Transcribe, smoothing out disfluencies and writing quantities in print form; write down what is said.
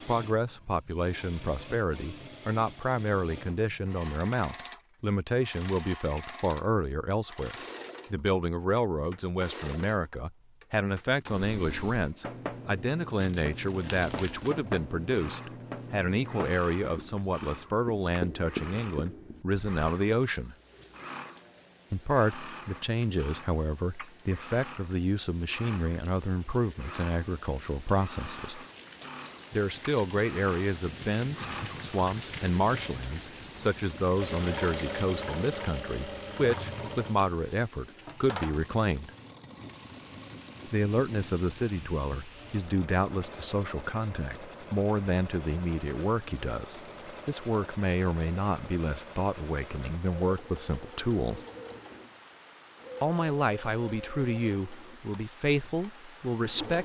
Progress, population, prosperity are not primarily conditioned on their amount. Limitation will be felt far earlier elsewhere. The building of railroads in Western America had an effect on English rents identical in nature with that which would have been produced had an equal area of somewhat less fertile land touching England risen out of the ocean. In part, the change is, however, the effect of the use of machinery and other improvements in agricultural processes. There are still great areas of fens, swamps, and marshlands, such as those on the Jersey coast in this country, which, with moderate effort, could be reclaimed. The alertness of the city dweller is due doubtless to social contact more than to the immediate work he does. This work may or may not be less thought-awakening than work with simple tools. All my life I will be true to you, will be faithful, will respect